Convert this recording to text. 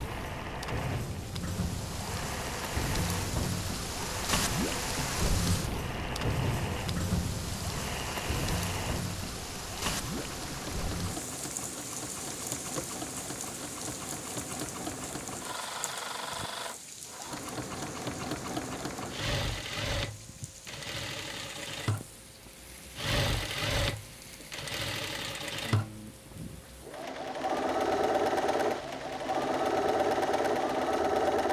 (no speech)